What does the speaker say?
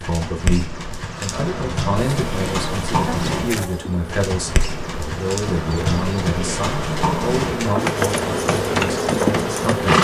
of me. And a little time, the player was considered superior to my fellows, though they were money that is sunk, all the money